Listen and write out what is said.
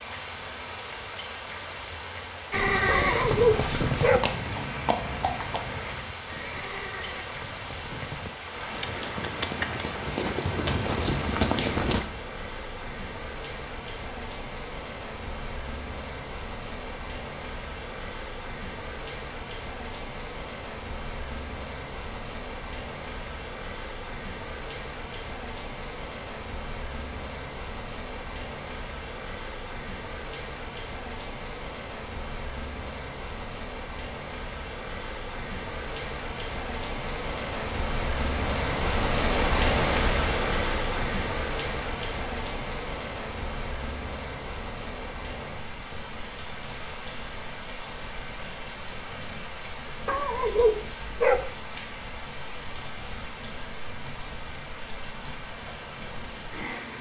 (no speech)